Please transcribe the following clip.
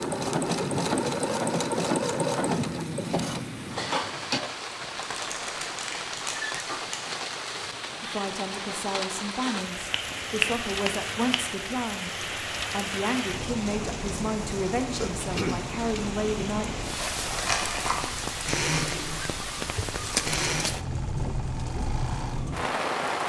Fight under the Saracen banners, this offer was at once declined, and the angry king made up his mind to revenge himself by carrying away the knight.